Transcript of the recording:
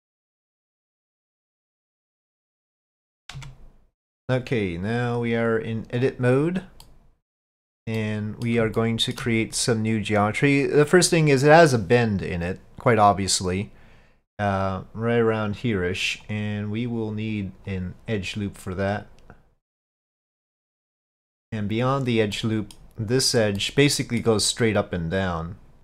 Okay, now we are in edit mode, and we are going to create some new geometry. The first thing is it has a bend in it, quite obviously, right around here-ish, and we will need an edge loop for that. And beyond the edge loop, this edge basically goes straight up and down.